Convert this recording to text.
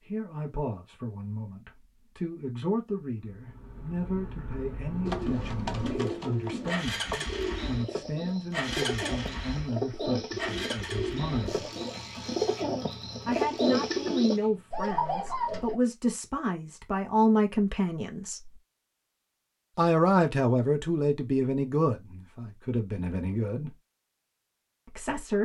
Here I pause for one moment to exhort the reader never to pay any attention to his understanding when it stands in opposition to any other faculty of his mind. I had not only no friends, but was despised by all my companions. I arrived, however, too late to be of any good, if I could have been of any good. Successor